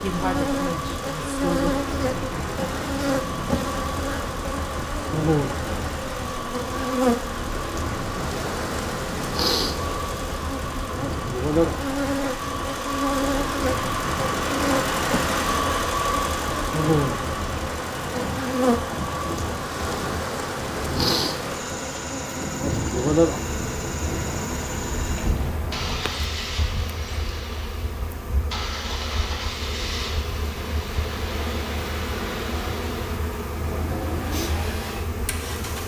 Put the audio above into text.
by the bridge.